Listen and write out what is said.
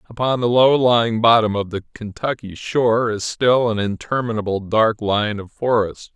Upon the low-lying bottom of the Kentucky shore is still an interminable dark line of forest.